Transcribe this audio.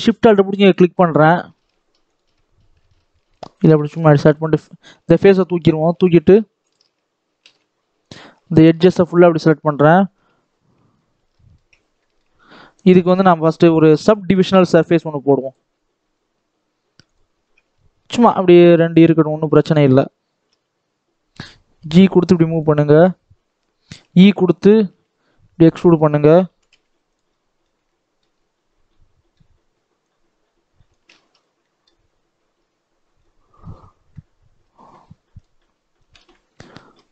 Shift alt பிடிச்சி click பண்ணுறேன். இதை அப்படி சும்மா ஸ்டார்ட் பண்ணிட்டு இந்த ஃபேஸை தூக்கிடுவோம். தூக்கிட்டு இந்த எட்ஜஸை ஃபுல்லாக அப்படி செலக்ட் பண்ணுறேன். இதுக்கு வந்து நான் ஃபஸ்ட்டு ஒரு சப் டிவிஷனல் சர்ஃபேஸ் ஒன்று போடுவோம். சும்மா அப்படி 2 இருக்கட்டும், ஒன்றும் பிரச்சனை இல்லை. ஜி கொடுத்து இப்படி மூவ் பண்ணுங்க. இ கொடுத்து இப்படி எக்ஸ்ட்ரூட் பண்ணுங்க.